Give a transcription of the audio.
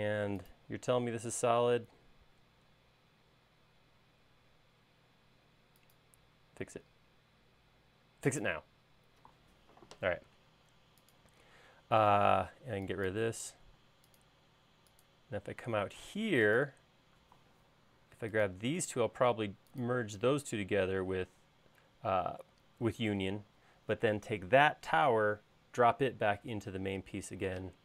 And you're telling me this is solid. Fix it. Fix it now. All right. And get rid of this. And if I come out here, if I grab these two, I'll probably merge those two together with Union, but then take that tower, drop it back into the main piece again,